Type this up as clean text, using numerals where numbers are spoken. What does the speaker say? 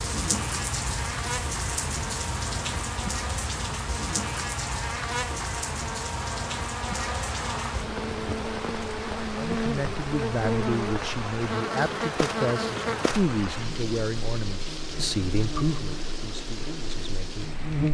Unconnected with vanity, which she made me apt to profess is the true reason for wearing ornaments. See the improvement these 2 weeks is making.